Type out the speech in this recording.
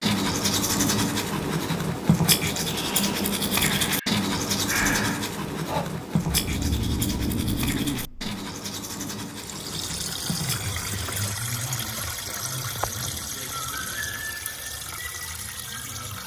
(no speech)